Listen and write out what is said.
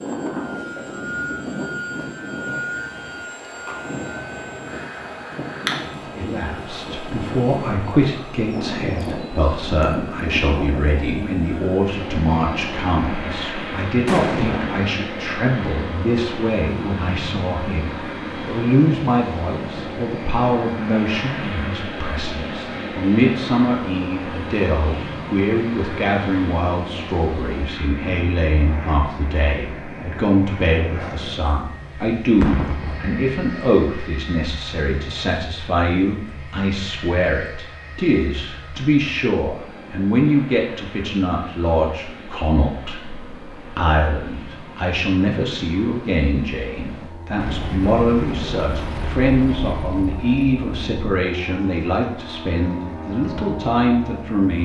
Before I quit Gateshead, but I shall be ready when the order to march comes. I did not think I should tremble in this way when I saw him, or lose my voice, or the power of motion in his presence. On Midsummer Eve, Adele, weary with gathering wild strawberries in Hay Lane half the day, had gone to bed with the sun. I do, and if an oath is necessary to satisfy you, I swear it. 'Tis, to be sure, and when you get to Bitternut Lodge, Connaught, Ireland, I shall never see you again, Jane. That's morally certain. Friends are on the eve of separation. They like to spend the little time that remains